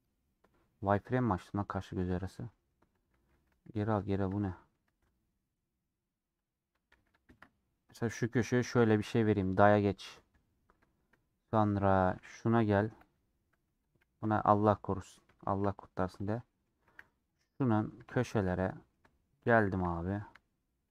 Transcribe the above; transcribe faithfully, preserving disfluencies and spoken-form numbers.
Wi-Fi'ye mi açtın lan karşı göz arası? Geri al geri al, bu ne? Mesela şu köşeye şöyle bir şey vereyim. Daya geç. Sonra şuna gel. Buna Allah korusun. Allah kurtarsın de. Şunun köşelere geldim abi.